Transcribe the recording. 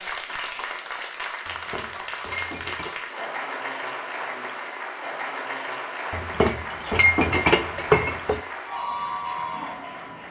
(no speech)